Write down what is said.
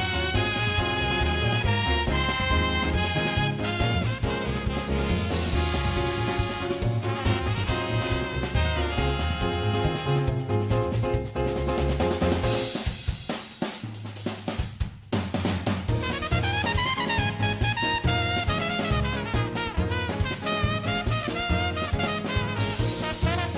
(no speech)